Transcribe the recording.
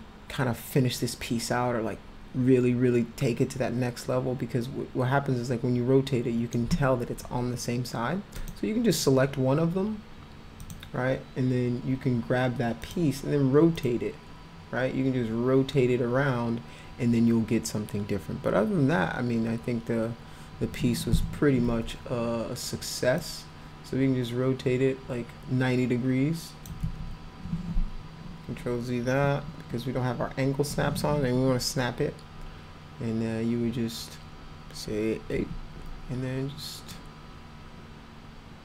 kind of finish this piece out, or like really take it to that next level, because what happens is, like, when you rotate it, you can tell that it's on the same side. So you can just select one of them, right, and then you can grab that piece and then rotate it, right? You can just rotate it around and then you'll get something different. But other than that, I mean, I think the piece was pretty much a success. So we can just rotate it like 90 degrees. Control Z that, because we don't have our angle snaps on and we want to snap it. And you would just say 8 and then just